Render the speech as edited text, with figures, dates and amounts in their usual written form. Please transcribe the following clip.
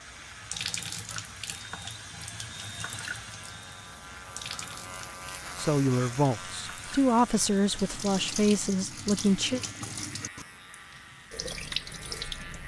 Cellular vaults. 2 officers with flushed faces looking